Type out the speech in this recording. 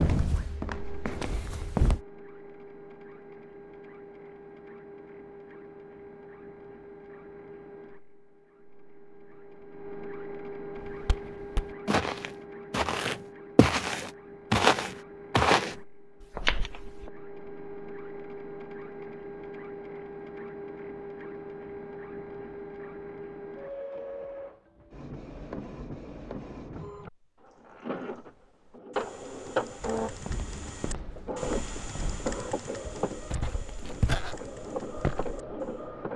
(no speech)